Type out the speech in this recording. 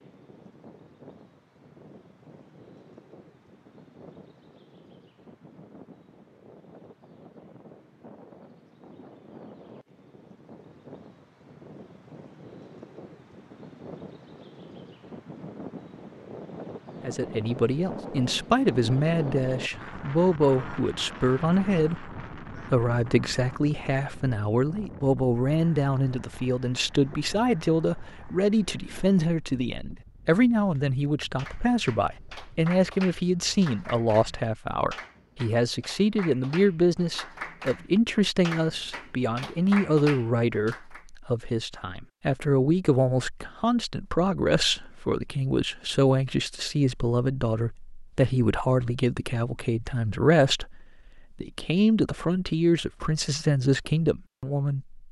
As at anybody else. In spite of his mad dash, Bobo, who had spurred on ahead, arrived exactly half an hour late. Bobo ran down into the field and stood beside Tilda, ready to defend her to the end. Every now and then he would stop a passerby and ask him if he had seen a lost half hour. He has succeeded in the mere business of interesting us beyond any other writer of his time. After a week of almost constant progress, for the king was so anxious to see his beloved daughter that he would hardly give the cavalcade time to rest, they came to the frontiers of Princess Zenza's kingdom. A woman